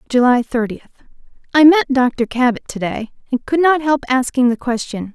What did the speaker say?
July 30th. I met Dr. Cabot today and could not help asking the question,